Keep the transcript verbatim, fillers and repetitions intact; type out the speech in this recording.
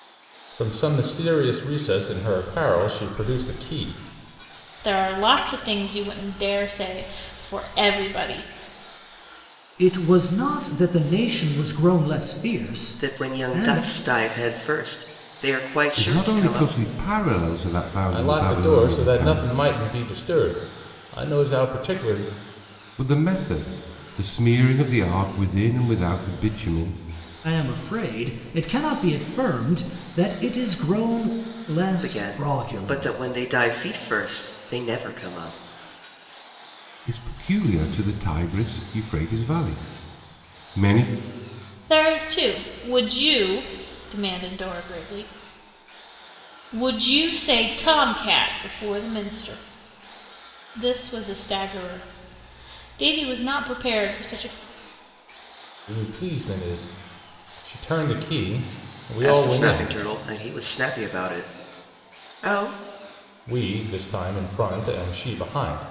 From some mysterious recess in her apparel, she produced a key. There are lots of things you wouldn't dare say for everybody. It was not that the nation was grown less fierce. That when young ducks dive head first, they are quite sure to come up. Not only closely parallel to that I locked the door so that nothing mightn't be disturbed. I knows how particularly. But the method, the smearing of the ark within and without the bitumen. I am afraid it cannot be affirmed that it is grown less Again, fraudulent. But that when they dive feet first, they never come up. Is peculiar to the Tigris-Euphrates Valley. Many... There is too. Would you, demanded Dora gravely, would you say tomcat before the minister? This was a staggerer. Davy was not prepared for such a... Will you please, Minis? She turned the key, and we Asked all went the snapping in. Turtle, and he was snappy about it. Oh? We, this time in front, and she behind.